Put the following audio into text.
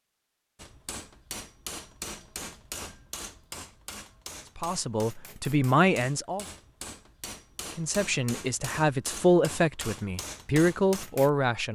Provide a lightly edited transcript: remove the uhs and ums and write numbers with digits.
It's possible to be my ends all. Conception is to have its full effect with me, empirical or rational.